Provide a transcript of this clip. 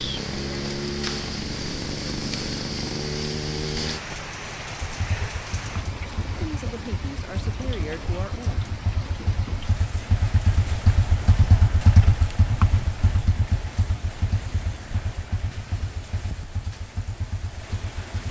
These of the Pinkies are superior to our own.